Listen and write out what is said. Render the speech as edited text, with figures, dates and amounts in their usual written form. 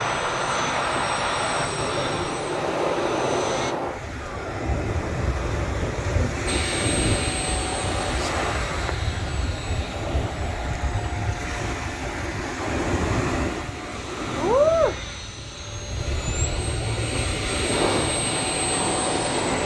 (no speech)